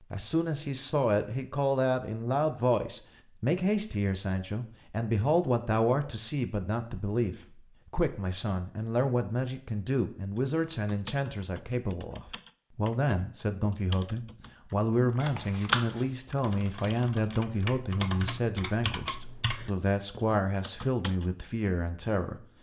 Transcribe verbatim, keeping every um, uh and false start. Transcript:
As soon as he saw it, he called out in loud voice, "Make haste here, Sancho, and behold what thou art to see but not to believe. Quick, my son, and learn what magic can do, and wizards and enchanters are capable of." "Well then," said Don Quixote, "while we are mounting, you can at least tell me if I am that Don Quixote whom you said you vanquished. So that squire has filled me with fear and terror,